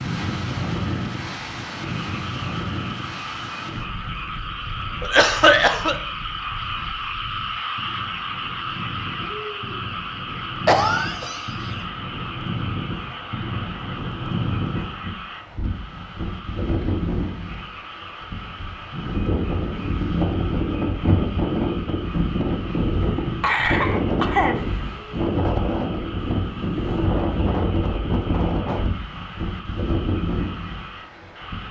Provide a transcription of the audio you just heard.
(no speech)